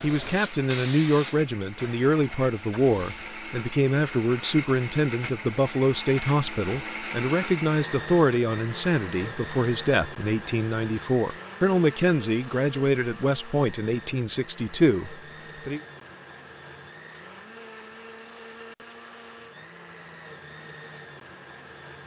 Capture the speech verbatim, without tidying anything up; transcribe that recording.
He was captain in a New York regiment in the early part of the war and became afterward superintendent of the Buffalo State Hospital and a recognized authority on insanity before his death in eighteen ninety-four. Colonel Mackenzie graduated at West Point in eighteen sixty-two, but he